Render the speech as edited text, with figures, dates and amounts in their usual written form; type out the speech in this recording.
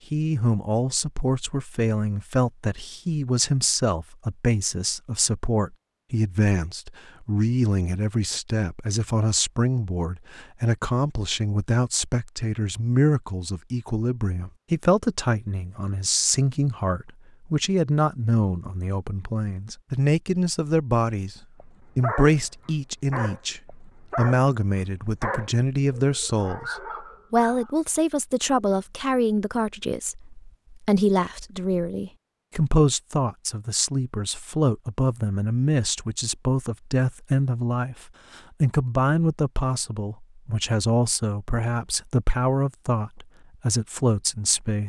He whom all supports were failing felt that he was himself a basis of support. He advanced, reeling at every step as if on a springboard, and accomplishing without spectators miracles of equilibrium. He felt a tightening on his sinking heart, which he had not known on the open plains. The nakedness of their bodies embraced each in each, amalgamated with the virginity of their souls. Well, it will save us the trouble of carrying the cartridges. And he laughed drearily. Composed thoughts of the sleepers float above them in a mist which is both of death and of life, and combine with the possible, which has also, perhaps, the power of thought, as it floats in space.